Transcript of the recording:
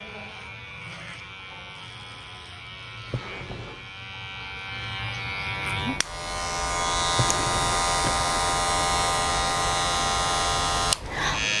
(no speech)